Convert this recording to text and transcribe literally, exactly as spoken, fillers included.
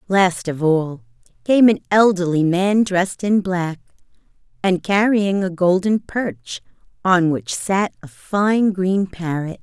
Last of all came an elderly man dressed in black and carrying a golden perch on which sat a fine green parrot.